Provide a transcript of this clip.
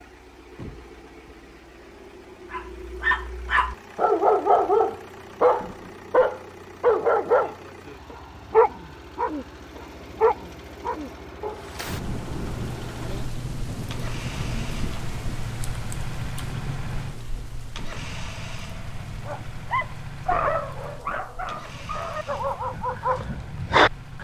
(no speech)